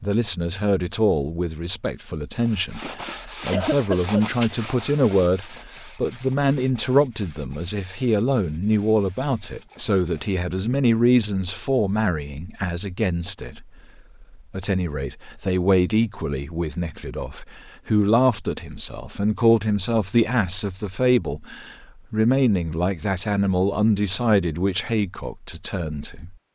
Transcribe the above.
The listeners heard it all with respectful attention, and several of them tried to put in a word, but the man interrupted them as if he alone knew all about it, so that he had as many reasons for marrying as against it. At any rate, they weighed equally with Nekhludoff, who laughed at himself and called himself the ass of the fable, remaining like that animal undecided which haycock to turn to.